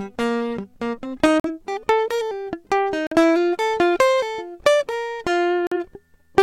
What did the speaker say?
(no speech)